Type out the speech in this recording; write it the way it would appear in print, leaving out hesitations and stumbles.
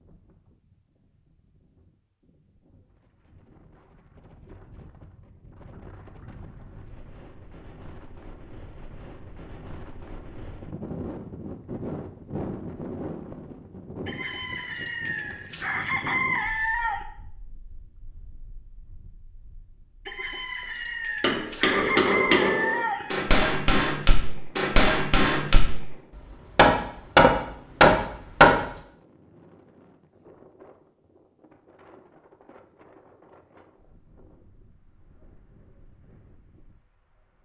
(no speech)